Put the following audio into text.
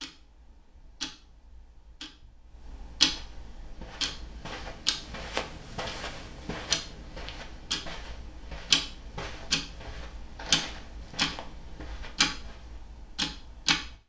(no speech)